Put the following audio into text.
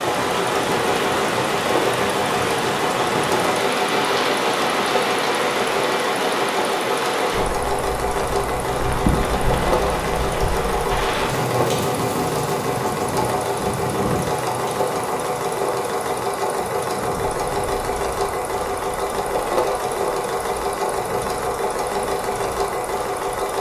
(no speech)